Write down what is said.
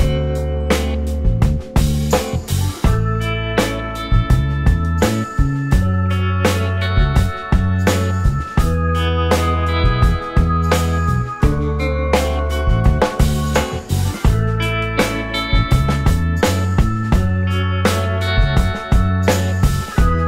(no speech)